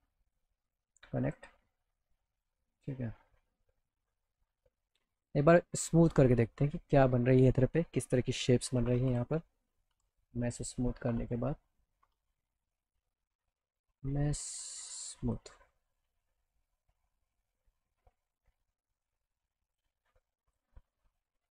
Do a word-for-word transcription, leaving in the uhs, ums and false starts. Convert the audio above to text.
Connect, ठीक है। एक बार स्मूथ करके देखते हैं कि क्या बन रही है इधर पे, किस तरह की शेप्स बन रही हैं यहाँ पर। मैश स्मूथ करने के बाद मैश स्मूथ,